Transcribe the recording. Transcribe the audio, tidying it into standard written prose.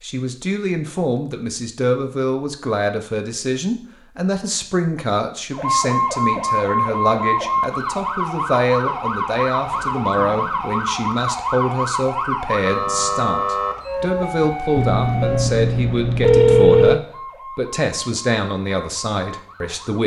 She was duly informed that Mrs. d'Urberville was glad of her decision, and that a spring cart should be sent to meet her and her luggage at the top of the vale on the day after the morrow, when she must hold herself prepared to start. D'Urberville pulled up and said he would get it for her, but Tess was down on the other side. Pressed the whip.